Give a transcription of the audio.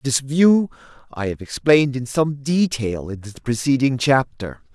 This view I have explained in some detail in the preceding chapter.